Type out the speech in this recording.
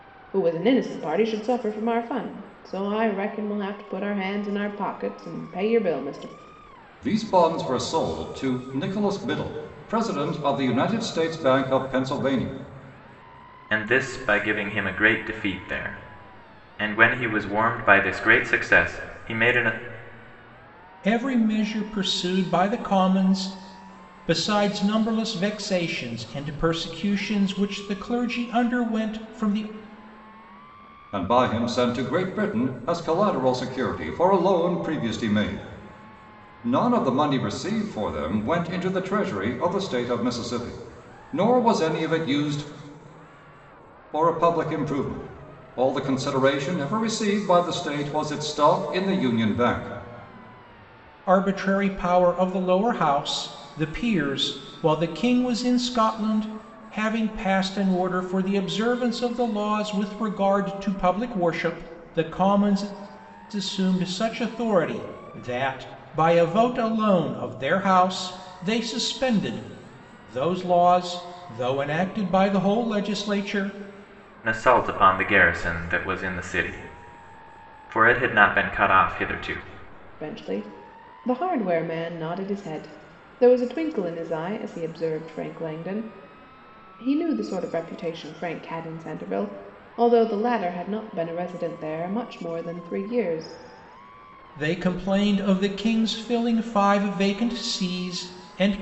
who was an innocent party, should suffer from our fun. So I reckon we'll have to put our hands in our pockets and pay your bill, mister. These bonds were sold to Nicholas Biddle, President of the United States Bank of Pennsylvania. And this by giving him a great defeat there. And when he was warmed by this great success, he made every measure pursued by the Commons, besides numberless vexations and persecutions which the clergy underwent from the and by him sent to Great Britain as collateral security for a loan previously made. None of the money received for them went into the treasury of the state of Mississippi, nor was any of it used for a public improvement. All the consideration ever received by the state was its stock in the Union Bank. Arbitrary power of the lower house, the peers, while the king was in Scotland, having passed an order for the observance of the laws with regard to public worship, the Commons assumed such authority that, by a vote alone of their house, they suspended those laws, though enacted by the whole legislature, an assault upon the garrison that was in the city, for it had not been cut off hitherto. Benchley. The hardware man nodded his head. There was a twinkle in his eye as he observed Frank Langdon. He knew the sort of reputation Frank had in Centerville, although the latter had not been a resident there much more than 3 years. They complained of the king's filling 5 vacant sees, and